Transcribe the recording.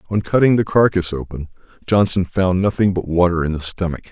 On cutting the carcass open, Johnson found nothing but water in the stomach.